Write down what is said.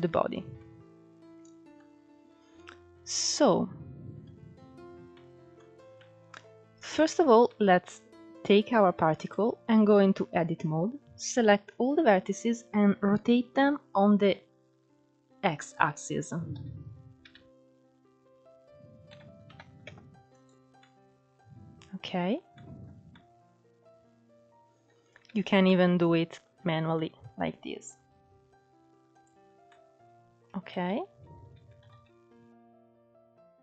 the body. So first of all, let's take our particle and go into edit mode, select all the vertices and rotate them on the x-axis. Okay. You can even do it manually like this. Okay.